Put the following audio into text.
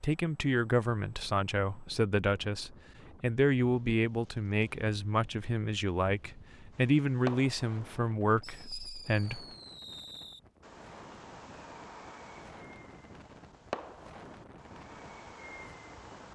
"Take him to your government, Sancho," said the Duchess, "and there you will be able to make as much of him as you like, and even release him from work and..."